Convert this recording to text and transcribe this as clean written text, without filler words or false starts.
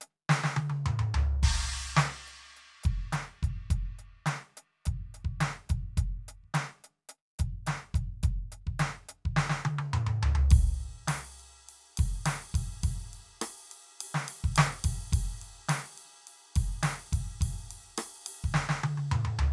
(no speech)